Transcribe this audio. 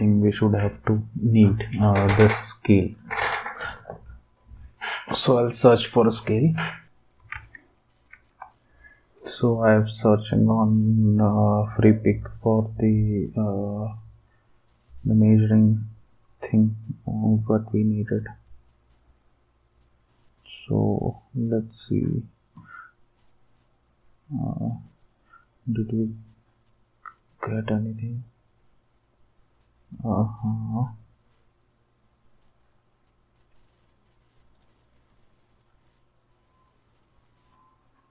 think we should have to need this scale. So I'll search for a scale. So I have searching on Freepik for the measuring thing of what we needed. So let's see, did we get anything?